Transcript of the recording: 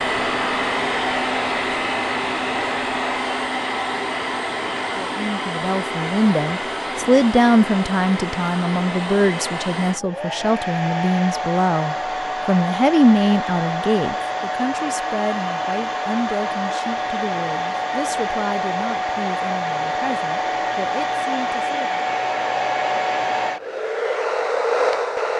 Into the belfry window, slid down from time to time among the birds which had nestled for shelter in the beams below. From the heavy main outer gates, the country spread in a white, unbroken sheet to the woods. This reply did not please anyone present, but it seemed to say